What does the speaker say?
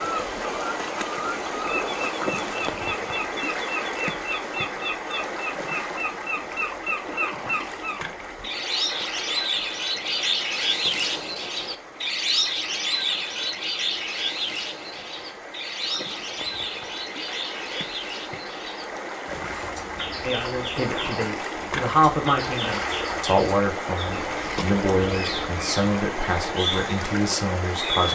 I will give it to thee, for the half of my kingdom. Saltwater foamed from the boilers, and some of it passed over into the cylinders, causing